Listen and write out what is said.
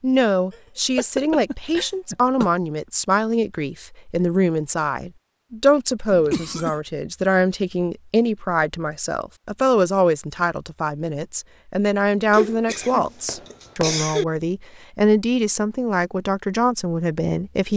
No, she is sitting like Patience on a monument, smiling at grief, in the room inside. Don't suppose, Mrs. Armitage, that I am taking any pride to myself. A fellow is always entitled to 5 minutes, and then I am down for the next waltz. Children Allworthy, and indeed is something like what Dr. Johnson would have been if he